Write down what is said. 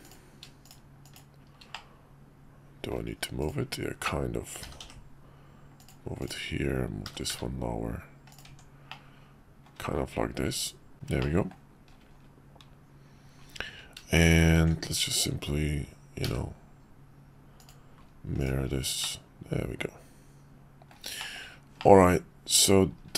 Do I need to move it? Yeah, kind of. Move it here, move this one lower. Kind of like this. There we go. And let's just simply, you know, mirror this. There we go. Alright, so